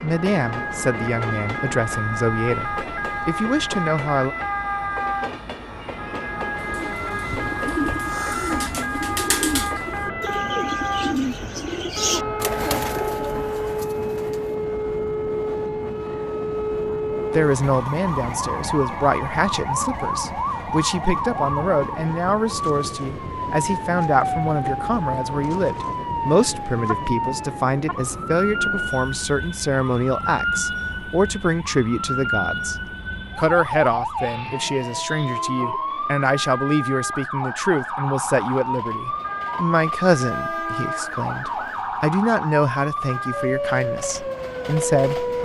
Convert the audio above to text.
"Madame," said the young man, addressing Zobeida, "if you wish to know how There is an old man downstairs who has brought your hatchet and slippers, which he picked up on the road and now restores to you, as he found out from one of your comrades where you lived. Most primitive peoples defined it as failure to perform certain ceremonial acts, or to bring tribute to the gods." "Cut her head off, then, if she is a stranger to you, and I shall believe you are speaking the truth and will set you at liberty." "My cousin," he exclaimed, "I do not know how to thank you for your kindness," and said,